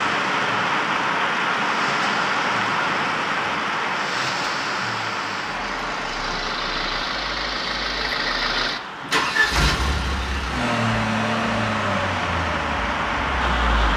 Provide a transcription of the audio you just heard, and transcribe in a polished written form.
(no speech)